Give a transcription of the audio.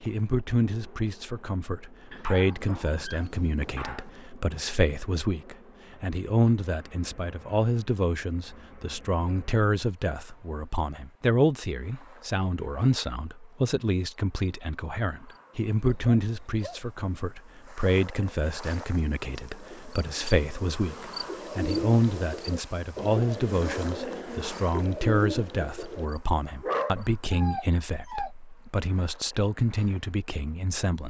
He importuned his priests for comfort, prayed, confessed, and communicated, but his faith was weak, and he owned that, in spite of all his devotions, the strong terrors of death were upon him. Their old theory, sound or unsound, was at least complete and coherent. He importuned his priests for comfort, prayed, confessed, and communicated, but his faith was weak, and he owned that, in spite of all his devotions, the strong terrors of death were upon him. He must not be king in effect, but he must still continue to be king in semblance.